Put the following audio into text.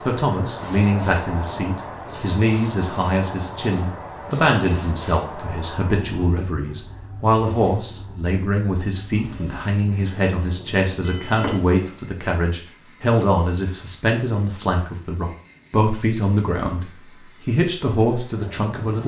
For Thomas, leaning back in the seat, his knees as high as his chin, abandoned himself to his habitual reveries, while the horse, labouring with his feet and hanging his head on his chest as a counterweight to the carriage, held on as if suspended on the flank of the rock, both feet on the ground. He hitched the horse to the trunk of a little